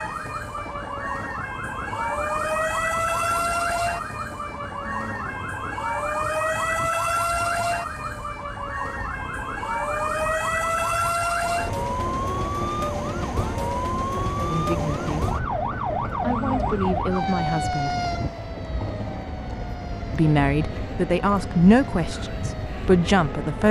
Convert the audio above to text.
I won't believe ill of my husband. Be married, that they ask no questions, but jump at the first